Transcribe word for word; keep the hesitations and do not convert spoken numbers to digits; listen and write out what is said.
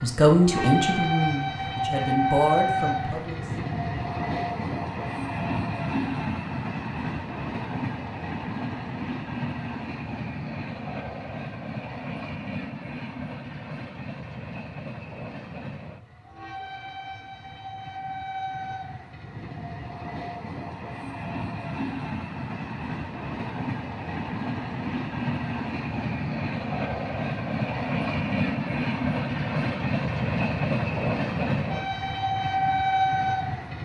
was going to enter the room which had been barred from public view.